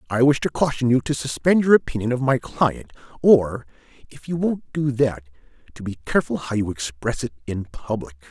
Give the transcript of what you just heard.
I wish to caution you to suspend your opinion of my client, or, if you won't do that, to be careful how you express it in public.